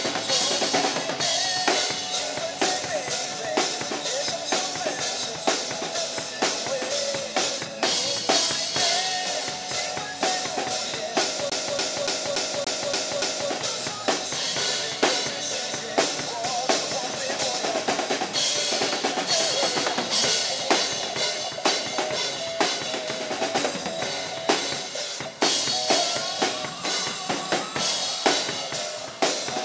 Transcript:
(no speech)